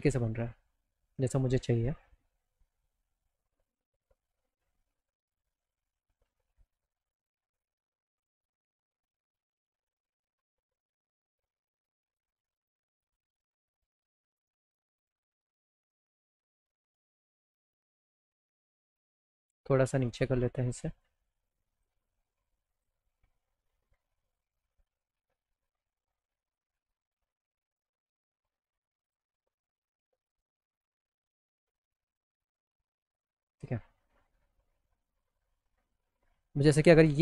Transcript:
कैसे बन रहा है जैसा मुझे चाहिए। थोड़ा सा नीचे कर लेते हैं इसे। ठीक है, जैसे कि अगर